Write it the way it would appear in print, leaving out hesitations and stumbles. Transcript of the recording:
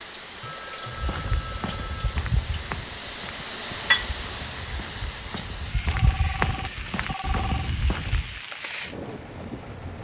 (no speech)